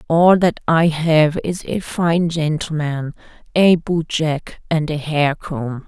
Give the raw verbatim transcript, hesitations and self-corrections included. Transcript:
All that I have is a fine gentleman, a bootjack, and a hair comb.